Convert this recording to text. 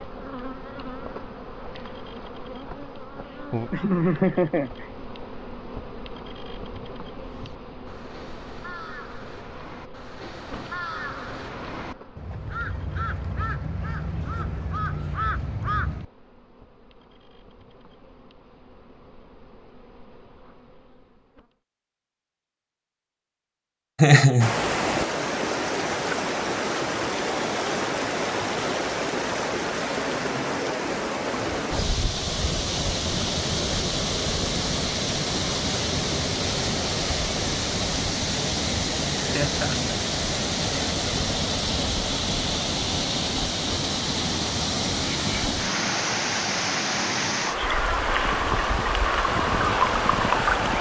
(no speech)